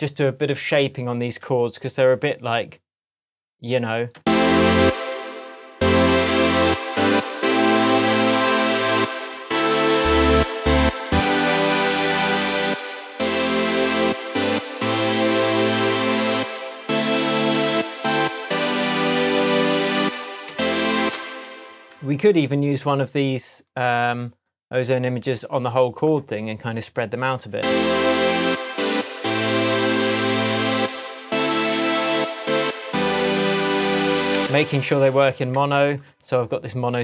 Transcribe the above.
just do a bit of shaping on these chords because they're a bit like, you know. We could even use one of these ozone images on the whole chord thing and kind of spread them out a bit. Making sure they work in mono, so I've got this mono